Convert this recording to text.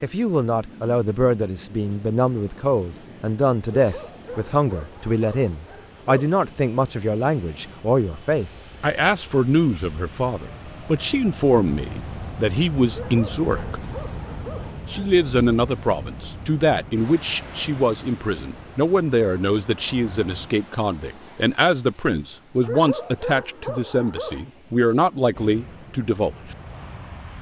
If you will not allow the bird that is being benumbed with cold and done to death with hunger to be let in, I do not think much of your language or your faith." I asked for news of her father, but she informed me that he was in Zurich. She lives in another province to that in which she was imprisoned. No one there knows that she is an escaped convict, and as the prince was once attached to this embassy, we are not likely to divulge.